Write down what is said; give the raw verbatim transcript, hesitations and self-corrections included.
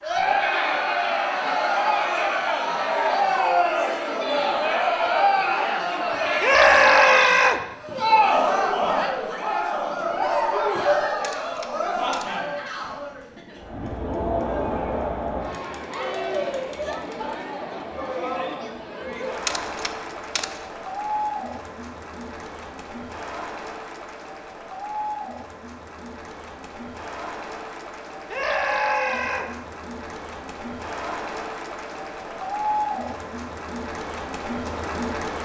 (no speech)